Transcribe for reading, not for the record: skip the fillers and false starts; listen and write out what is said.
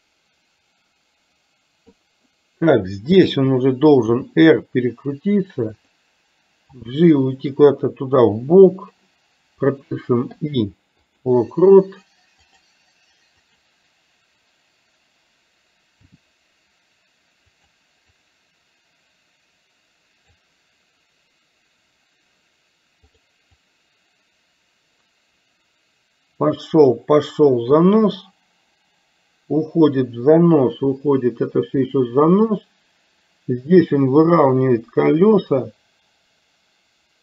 Так, здесь он уже должен R перекрутиться. G уйти куда-то туда в бок. Пропишем и локрот. Пошел занос. Уходит в занос, уходит, это все еще занос. Здесь он выравнивает колеса.